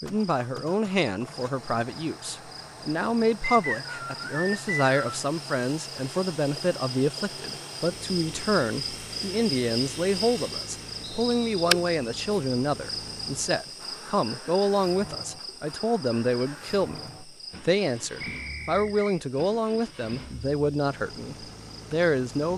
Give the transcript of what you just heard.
written by her own hand for her private use, now made public at the earnest desire of some friends and for the benefit of the afflicted. But to return, the Indians laid hold of us, pulling me one way and the children another, and said, "Come, go along with us." I told them they would kill me. They answered, if I were willing to go along with them, they would not hurt me. There is no